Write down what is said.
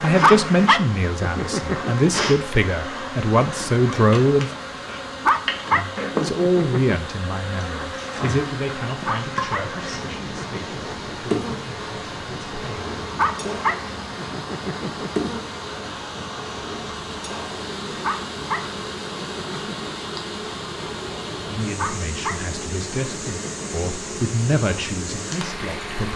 I have just mentioned Niels Andersen, and this good figure, at once so droll and is all rient in my memory. Is it that they cannot find a church? The information as to his destiny, or would never choose an ice block for